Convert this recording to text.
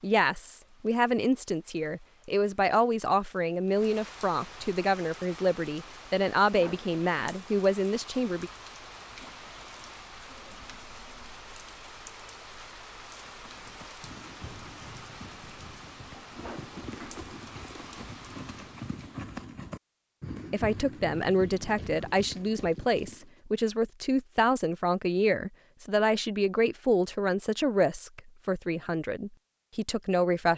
Yes, we have an instance here. It was by always offering 1,000,000 of francs to the governor for his liberty that an abbé became mad, who was in this chamber If I took them and were detected, I should lose my place, which is worth 2,000 francs a year, so that I should be a great fool to run such a risk for 300. He took no refreshment.